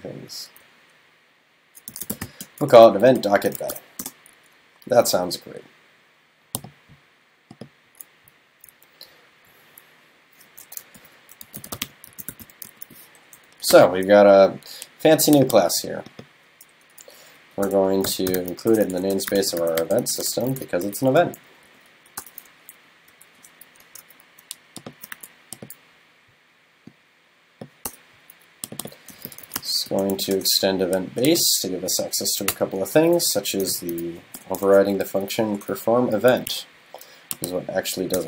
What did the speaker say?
things. We'll call it Event Docket Beta. That sounds great. So we've got a fancy new class here. We're going to include it in the namespace of our event system because it's an event. It's going to extend event base to give us access to a couple of things, such as the overriding the function perform event, is what actually does